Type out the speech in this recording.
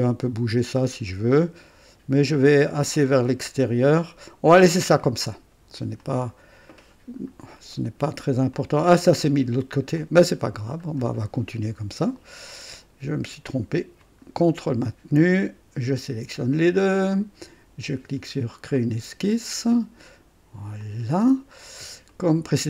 Je vais un peu bouger ça si je veux, mais je vais assez vers l'extérieur. On va laisser ça comme ça. Ce n'est pas très important. Ah, ça s'est mis de l'autre côté. Mais c'est pas grave, on va continuer comme ça. Je me suis trompé. CTRL maintenu, je sélectionne les deux. Je clique sur créer une esquisse. Voilà. Comme précédemment.